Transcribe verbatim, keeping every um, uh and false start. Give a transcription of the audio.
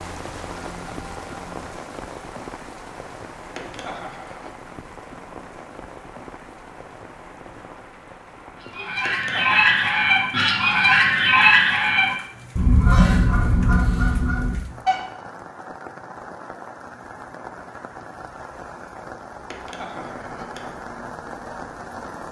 (no speech)